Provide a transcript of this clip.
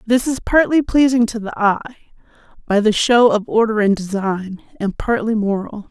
This is partly pleasing to the eye, by the show of order and design, and partly moral,